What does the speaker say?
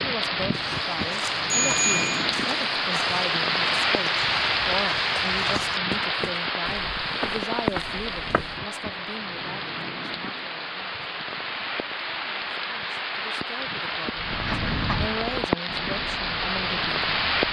He was both sorry and accused not of confiding in his fate, for, when he was committed for a crime, the desire of liberty must have been regarded as natural to the scope of the government, and raise an insurrection among the people.